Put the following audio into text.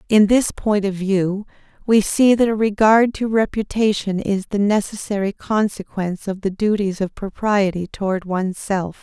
In this point of view, we see that a regard to reputation is the necessary consequence of the duties of propriety toward oneself.